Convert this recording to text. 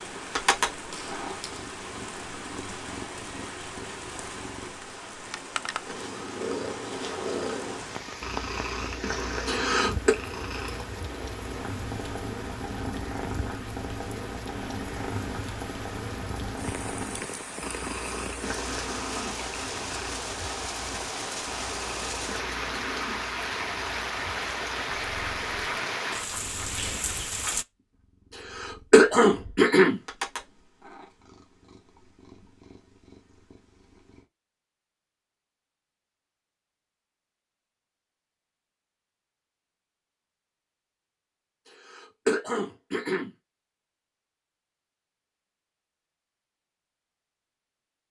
(no speech)